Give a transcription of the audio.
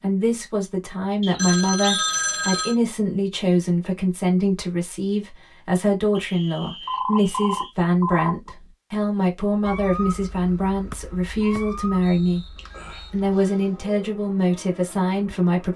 and this was the time that my mother had innocently chosen for consenting to receive as her daughter-in-law, Mrs. Van Brandt. Tell my poor mother of Mrs. Van Brandt's refusal to marry me, and there was an intelligible motive assigned for my